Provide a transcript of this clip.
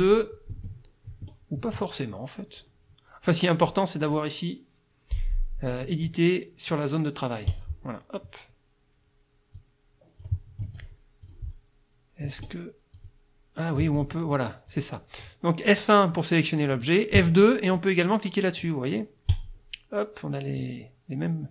2, ou pas forcément en fait. Enfin, ce qui est important, c'est d'avoir ici édité sur la zone de travail. Voilà, hop. Est-ce que... Ah oui, où on peut... Voilà, c'est ça. Donc F1 pour sélectionner l'objet, F2, et on peut également cliquer là-dessus, vous voyez. Hop, on a les mêmes